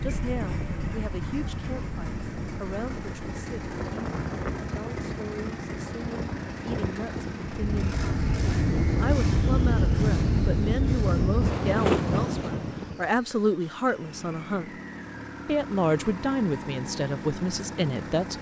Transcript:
Just now, we have a huge campfire around which we sit for the evening, telling stories, singing, eating nuts and pinyon pie. I was plumb out of breath, but men who are most gallant elsewhere are absolutely heartless on a hunt. Aunt Marge would dine with me instead of with Mrs. Innitt, that's